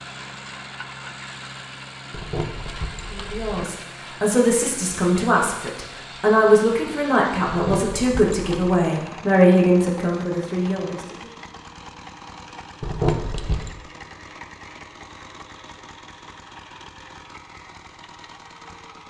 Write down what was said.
Yours. And so the sisters come to ask for it, and I was looking for a nightcap that wasn't too good to give away. Mary Higgins had come for the 3 youngest.